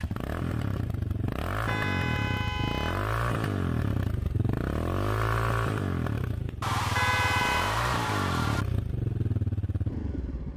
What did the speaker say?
(no speech)